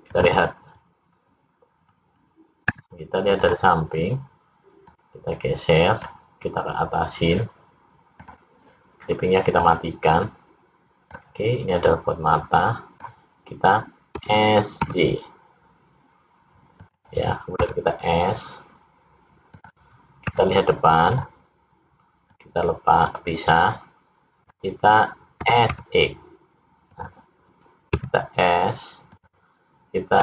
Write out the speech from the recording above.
Kita lihat, dari samping, kita geser, kita ke atasin, clippingnya kita matikan. Oke, ini adalah buat mata, kita SZ ya, kemudian kita S, kita lihat depan, kita lepas pisah, kita SX, kita S, kita